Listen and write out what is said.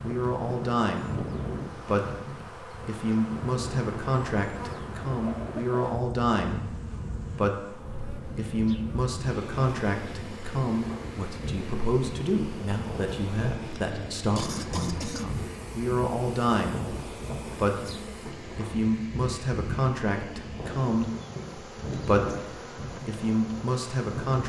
We are all dying, but if you must have a contract to come, we are all dying, but if you must have a contract to come, what do you propose to do now that you have that star on your collar? We are all dying, but if you must have a contract to come, but if you must have a contract